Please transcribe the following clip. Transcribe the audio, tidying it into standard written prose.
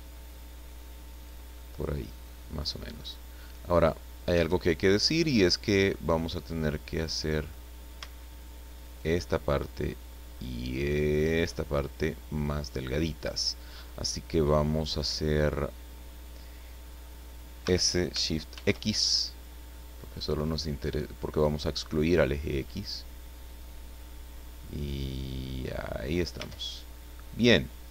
por ahí, más o menos. Ahora, hay algo que hay que decir, y es que vamos a tener que hacer esta parte y esta parte más delgaditas. Así que vamos a hacer ese Shift X, porque solo nos interesa, porque vamos a excluir al eje X. Y ahí estamos. Bien,